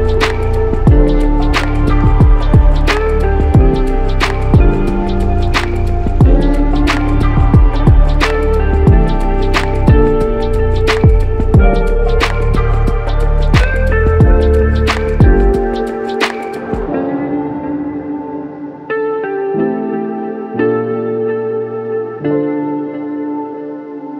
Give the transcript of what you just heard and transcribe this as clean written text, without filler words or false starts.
(no speech)